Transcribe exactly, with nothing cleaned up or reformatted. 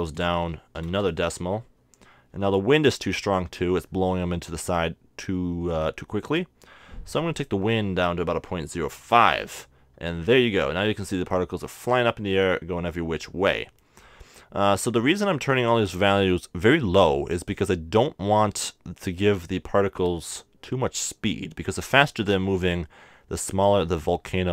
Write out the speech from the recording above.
goes down another decimal. And now the wind is too strong too. It's blowing them into the side too uh, too quickly. So I'm going to take the wind down to about a zero point zero five. And there you go. Now you can see the particles are flying up in the air, going every which way. Uh, so the reason I'm turning all these values very low is because I don't want to give the particles too much speed, because the faster they're moving, the smaller the volcano